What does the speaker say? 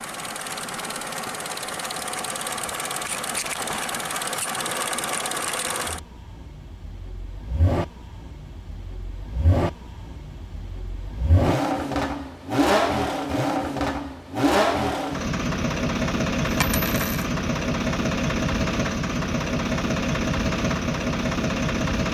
(no speech)